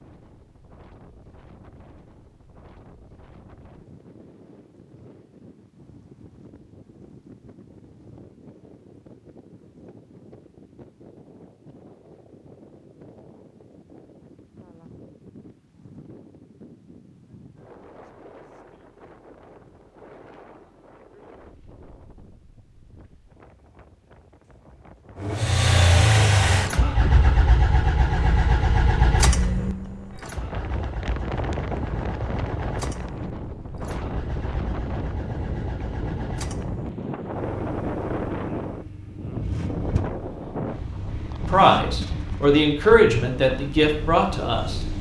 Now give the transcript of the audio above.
Prize, or the encouragement that the gift brought to us.